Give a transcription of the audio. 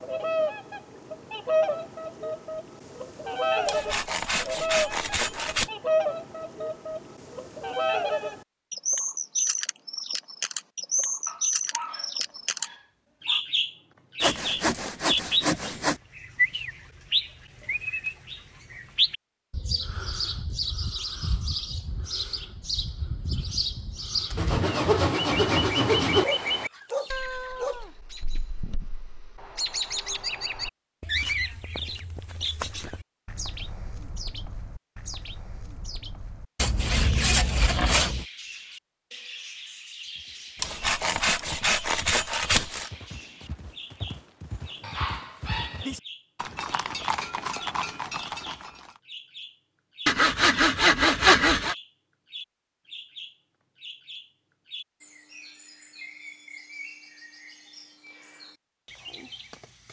(no speech)